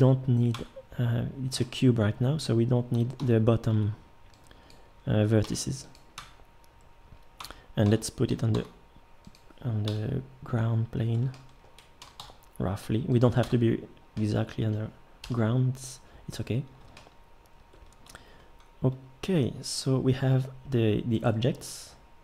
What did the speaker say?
don't need, it's a cube right now, so we don't need the bottom vertices. And let's put it on the ground plane, roughly. We don't have to be exactly on the ground, it's okay. Okay, so we have the objects.